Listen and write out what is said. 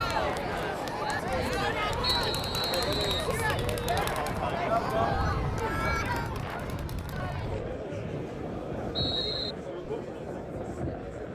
(no speech)